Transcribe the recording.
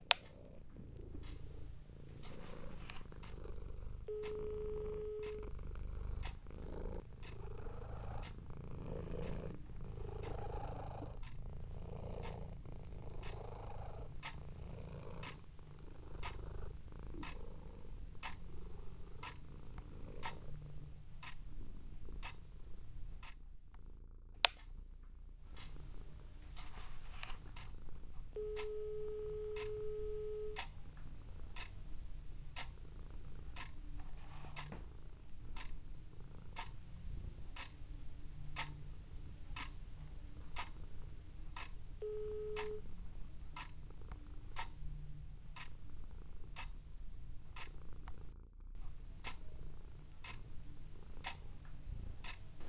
(no speech)